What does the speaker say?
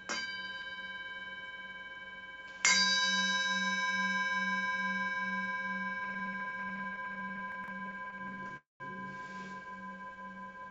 (no speech)